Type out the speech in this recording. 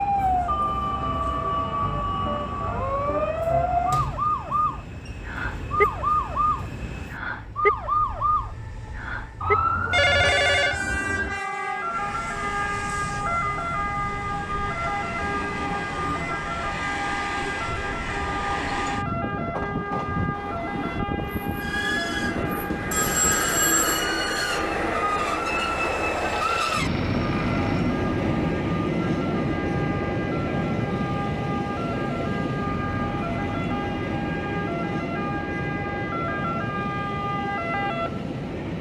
(no speech)